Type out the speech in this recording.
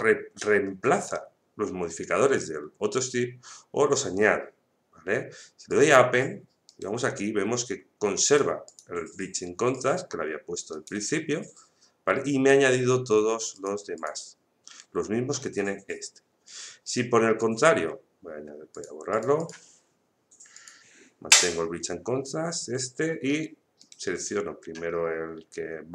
reemplaza los modificadores del otro strip o los añade, ¿vale? Si le doy a Append, digamos aquí, vemos que conserva el Bridging Contrast que lo había puesto al principio, ¿vale? Y me ha añadido todos los demás, los mismos que tiene este. Si por el contrario, voy a borrarlo, mantengo el Bridging Contrast, y selecciono primero el que